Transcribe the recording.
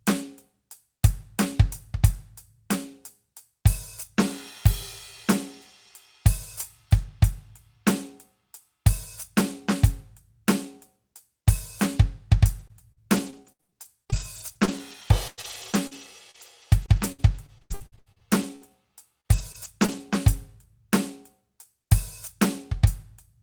(no speech)